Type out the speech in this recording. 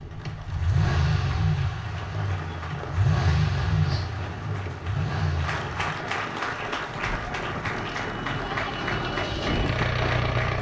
(no speech)